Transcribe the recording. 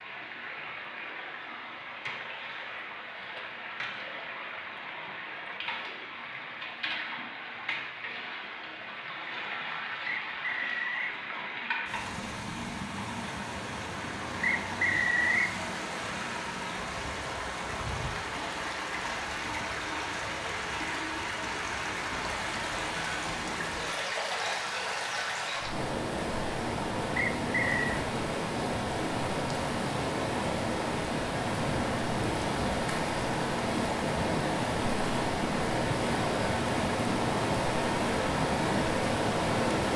(no speech)